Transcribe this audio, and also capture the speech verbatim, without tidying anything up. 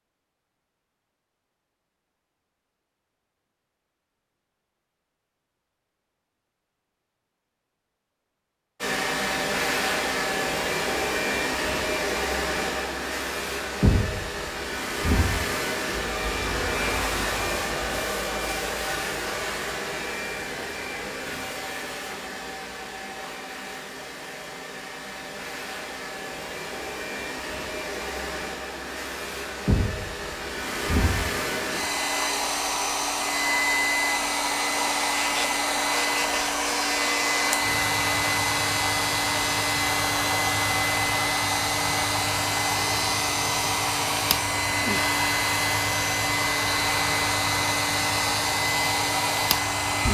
(no speech)